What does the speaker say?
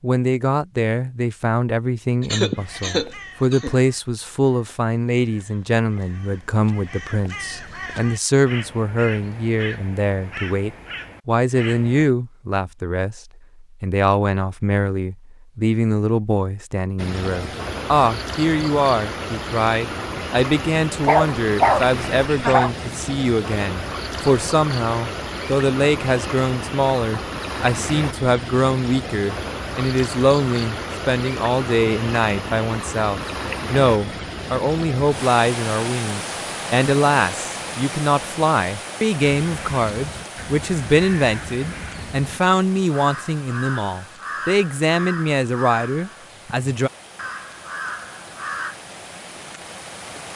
When they got there, they found everything in a bustle, for the place was full of fine ladies and gentlemen who had come with the prince, and the servants were hurrying here and there to wait. "Wiser than you," laughed the rest, and they all went off merrily, leaving the little boy standing in the road. "Ah, here you are," he cried. "I began to wonder if I was ever going to see you again, for somehow, though the lake has grown smaller, I seem to have grown weaker, and it is lonely spending all day and night by oneself. No, our only hope lies in our wings, and alas, you cannot fly." A game of cards which has been invented and found me wanting in them all. They examined me as a rider, as a driver,